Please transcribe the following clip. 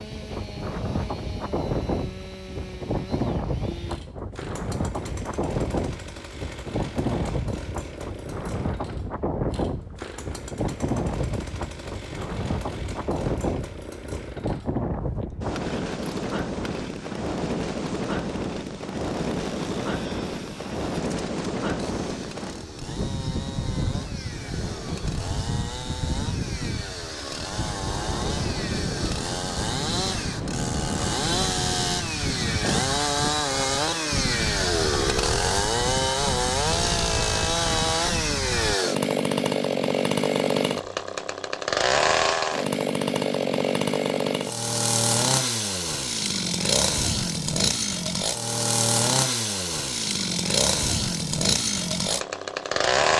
(no speech)